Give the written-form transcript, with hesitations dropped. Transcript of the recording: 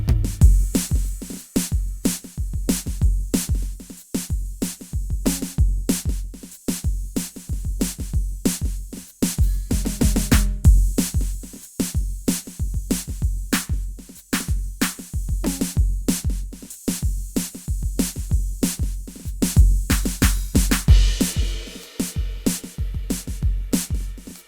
(no speech)